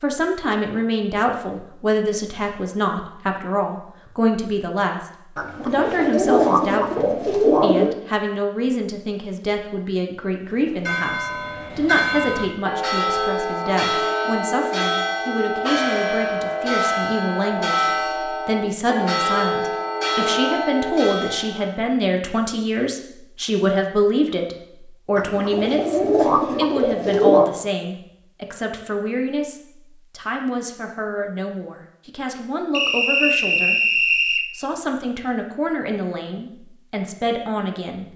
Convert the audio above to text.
For some time it remained doubtful whether this attack was not, after all, going to be the last. The doctor himself was doubtful, and, having no reason to think his death would be a great grief in the house, did not hesitate much to express his doubt. When suffering, he would occasionally break into fierce and evil language, then be suddenly silent. If she had been told that she had been there 20 years, she would have believed it, or 20 minutes, it would have been all the same. Except for weariness, time was for her no more. She cast one look over her shoulder, saw something turn a corner in the lane, and sped on again.